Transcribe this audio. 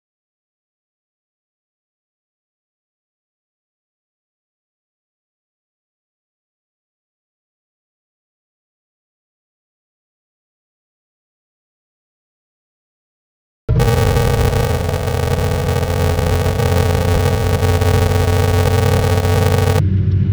(no speech)